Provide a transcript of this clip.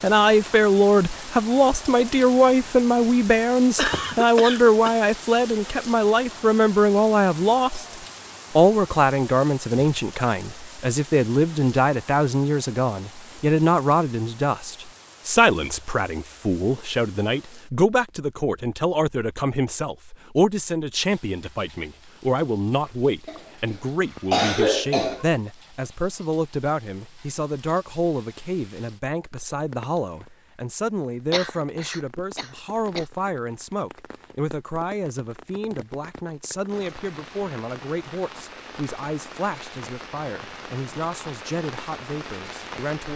and I, fair lord, have lost my dear wife and my wee bairns, and I wonder why I fled and kept my life, remembering all I have lost." All were clad in garments of an ancient kind, as if they had lived and died 1,000 years agone, yet had not rotted into dust. "Silence, prating fool," shouted the knight. "Go back to the court and tell Arthur to come himself, or to send a champion to fight me, or I will not wait, and great will be his shame." Then, as Perceval looked about him, he saw the dark hole of a cave in a bank beside the hollow, and suddenly therefrom issued a burst of horrible fire and smoke, and with a cry as of a fiend a black knight suddenly appeared before him on a great horse, whose eyes flashed as with fire, and whose nostrils jetted hot vapors. He ran